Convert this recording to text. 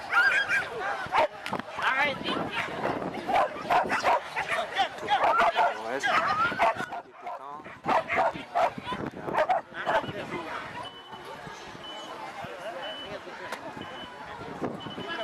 (no speech)